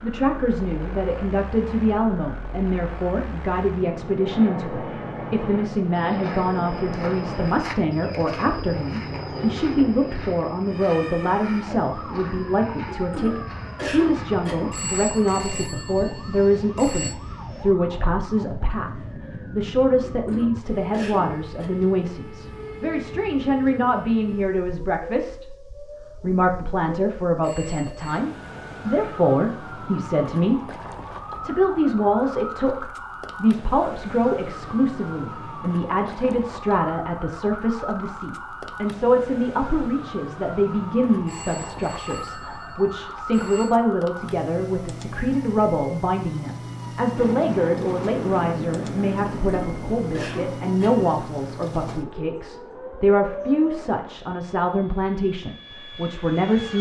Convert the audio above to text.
The trackers knew that it conducted to the Alamo, and therefore guided the expedition into it. If the missing man had gone off with Maurice the Mustanger, or after him, he should be looked for on the road the latter himself would be likely to have taken. Through this jungle, directly opposite the fort, there is an opening, through which passes a path, the shortest that leads to the headwaters of the Nueces. "Very strange Henry not being here to his breakfast," remarked the planter for about the 10th time. "Therefore," he said to me, "to build these walls it took. These polyps grow exclusively in the agitated strata at the surface of the sea, and so it's in the upper reaches that they begin these substructures, which sink little by little together with the secreted rubble binding them. As the laggard or late riser may have to put up with cold biscuit and no waffles or buckwheat cakes, there are few such on a southern plantation, which were never seen